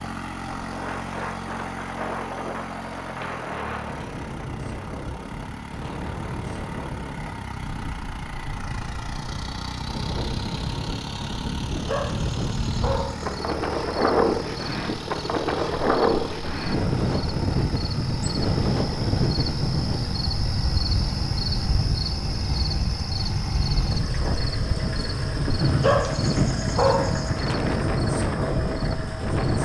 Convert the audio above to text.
(no speech)